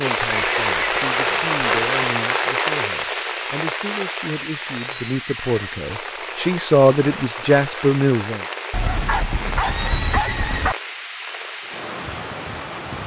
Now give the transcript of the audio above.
Valentine's Day through the scene door immediately before her, and as soon as she had issued beneath the portico, she saw that it was Jasper Milvain.